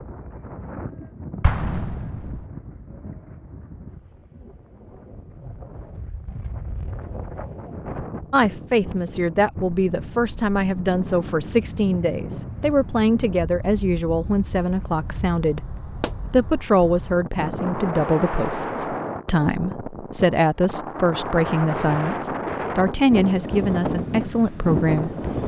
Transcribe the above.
My faith, monsieur, that will be the first time I have done so for 16 days. They were playing together as usual when 7 o'clock sounded. The patrol was heard passing to double the posts. "Time," said Athos, first breaking the silence. "D'Artagnan has given us an excellent program.